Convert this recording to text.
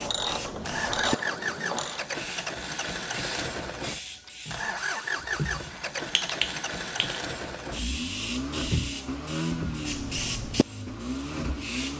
(no speech)